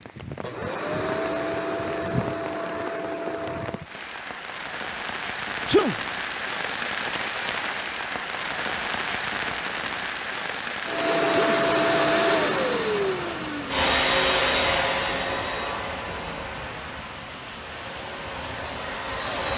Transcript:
2.